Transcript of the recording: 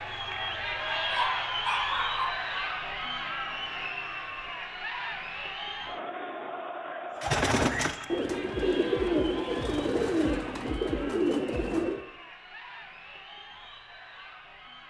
(no speech)